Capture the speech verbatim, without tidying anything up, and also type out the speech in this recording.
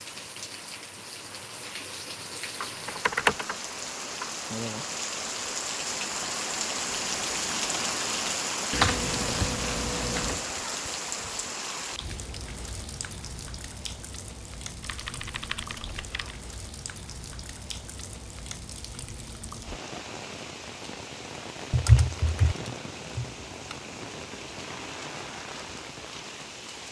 (no speech)